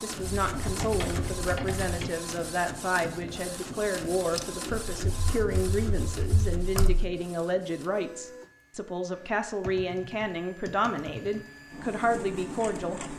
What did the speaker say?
This was not consoling for the representatives of that side which had declared war for the purpose of curing grievances and vindicating alleged rights. Principles of Castlereagh and Canning predominated, could hardly be cordial,